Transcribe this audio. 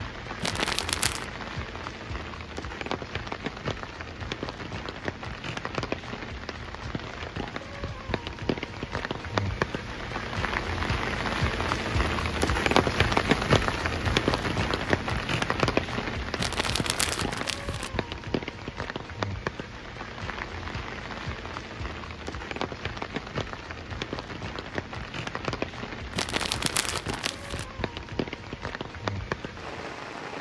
(no speech)